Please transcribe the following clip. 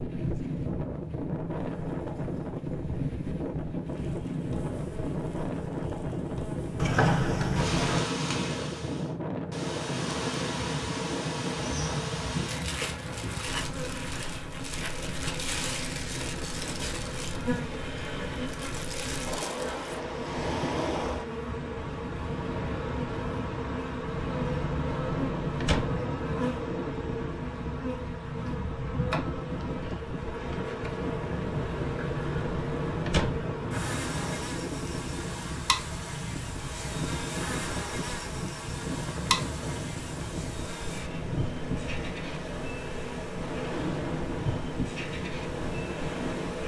(no speech)